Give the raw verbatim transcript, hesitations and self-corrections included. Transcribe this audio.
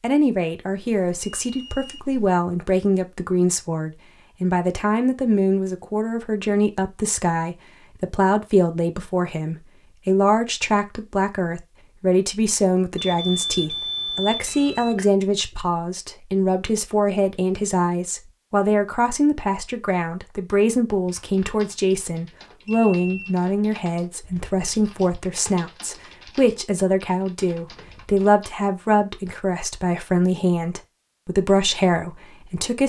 At any rate, our hero succeeded perfectly well in breaking up the greensward, and by the time that the moon was a quarter of her journey up the sky, the plowed field lay before him, a large tract of black earth, ready to be sown with the dragon's teeth. Alexey Alexandrovitch paused and rubbed his forehead and his eyes. While they were crossing the pasture ground, the brazen bulls came towards Jason, lowing, nodding their heads, and thrusting forth their snouts, which, as other cattle do, they loved to have rubbed and caressed by a friendly hand with a brush harrow, and took a